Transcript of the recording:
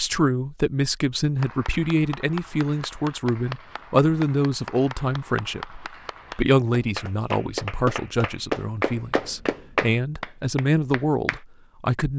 It's true that Miss Gibson had repudiated any feelings towards Reuben other than those of old-time friendship, but young ladies are not always impartial judges of their own feelings, and, as a man of the world, I could